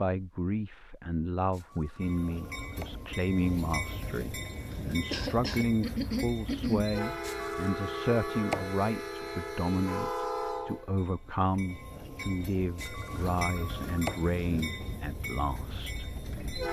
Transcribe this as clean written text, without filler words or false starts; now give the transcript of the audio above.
by grief and love within me was claiming mastery and struggling for full sway and asserting a right to dominate, to overcome, to live, rise and reign at last.